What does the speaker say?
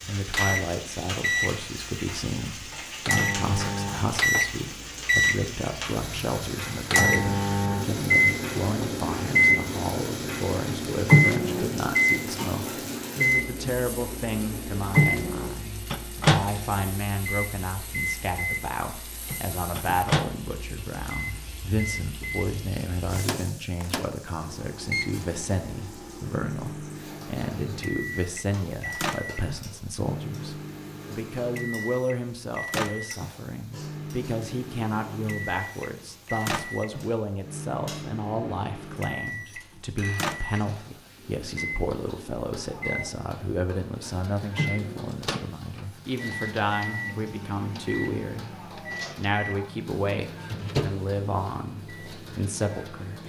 In the twilight, saddled horses could be seen. Young Cossacks who had ripped up rough shelters in the glade, kindling glowing fires in the hollow of the forest where the French could not see the smoke. This is the terrible thing to my eye. I find man broken up and scattered about, as on a battle and butcher ground. Vincent, the boy's name, had already been changed by the Cossacks into Viceni, Vernal, and into Vicenia by the peasants and soldiers. Because in the willer himself there is suffering, because he cannot will backwards, thus was willing itself and all life claimed to be penalty. Yes, he's a poor little fellow, said Denisov, who evidently saw nothing shameful in this reminder. Even for dying, we've become too weary. Now do we keep awake and live on in sepulchres.